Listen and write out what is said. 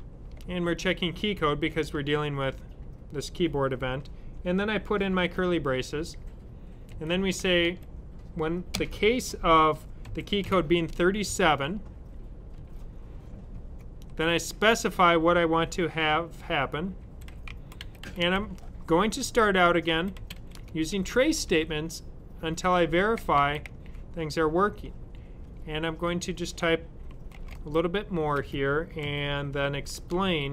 And we're checking key code because we're dealing with this keyboard event. And then I put in my curly braces. And then we say, when the case of the key code being 37, then I specify what I want to have happen. And I'm going to start out again using trace statements until I verify things are working. And I'm going to just type a little bit more here and then explain